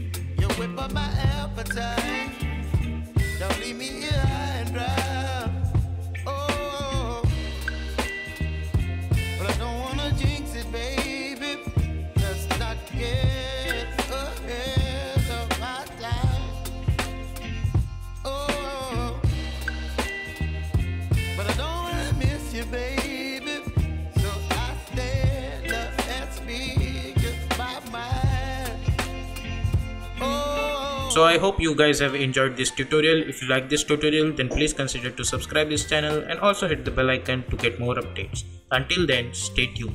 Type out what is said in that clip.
You whip up my appetite. Don't leave me here high and dry. Oh, but I don't wanna jinx it, baby. Let's not get ahead of my time. Oh, but I don't wanna miss you, baby. So I stand up and speak my mind. Oh. So I hope you guys have enjoyed this tutorial. If you like this tutorial, then please consider to subscribe this channel and also hit the bell icon to get more updates. Until then, stay tuned.